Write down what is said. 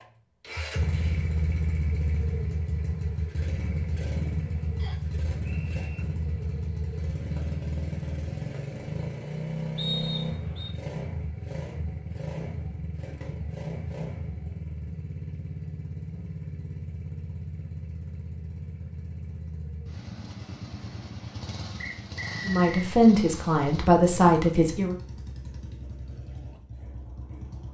Might offend his client by the sight of his